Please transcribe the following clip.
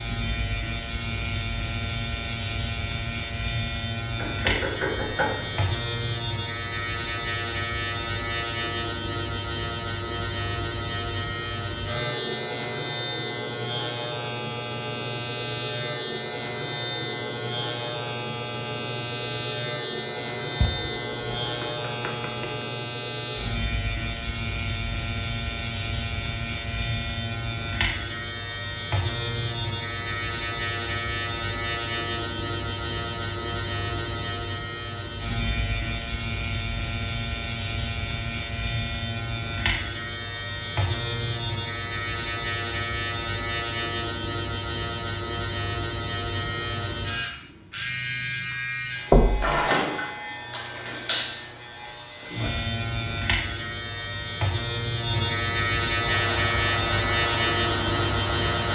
(no speech)